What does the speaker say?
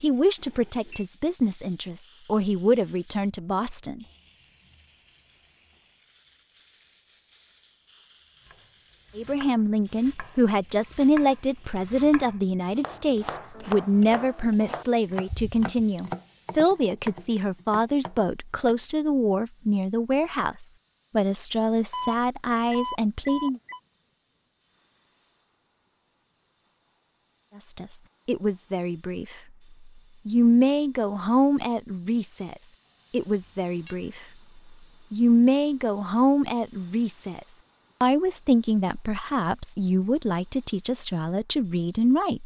He wished to protect his business interests, or he would have returned to Boston. Abraham Lincoln, who had just been elected President of the United States, would never permit slavery to continue. Sylvia could see her father's boat close to the wharf near the warehouse, but Estrella's sad eyes and pleading justice. It was very brief. You may go home at recess. It was very brief. You may go home at recess. I was thinking that perhaps you would like to teach Estrella to read and write.